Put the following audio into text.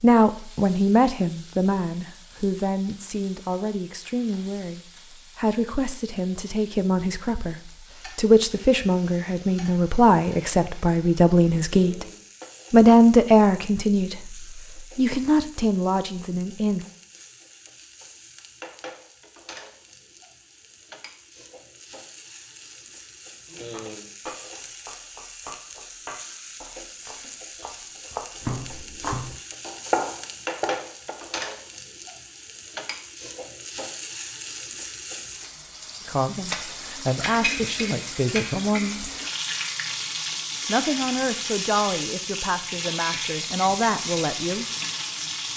Now when he met him, the man, who then seemed already extremely weary, had requested him to take him on his crupper, to which the fishmonger had made no reply except by redoubling his gait. Madame de R continued: "You cannot obtain lodgings in an inn. And asked if she might stay till morning. Nothing on earth so jolly if your pastor's a master, and all that will let you.